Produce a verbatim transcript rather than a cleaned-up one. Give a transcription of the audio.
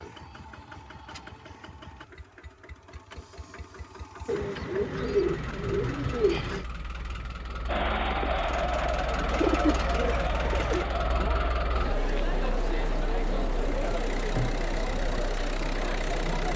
(no speech)